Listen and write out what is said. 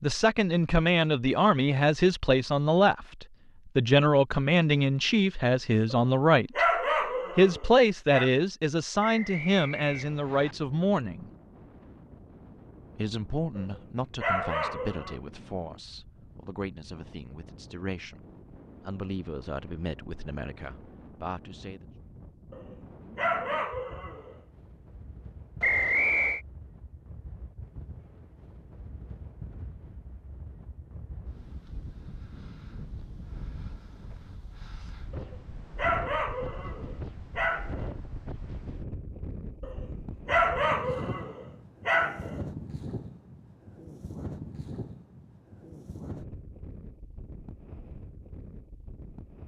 The second in command of the army has his place on the left. The general commanding in chief has his on the right. His place, that is assigned to him as in the rites of mourning. It is important not to confound stability with force, or the greatness of a thing with its duration. Unbelievers are to be met with in America, but to say that...